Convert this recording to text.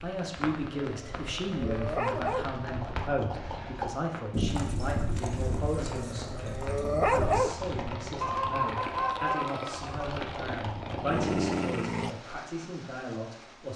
I asked Ruby Gillis if she knew anything about how men propose, because I thought she might be more quality on the subject. So insisted Mary, adding on smiling frown, writing stories, practicing dialogue, or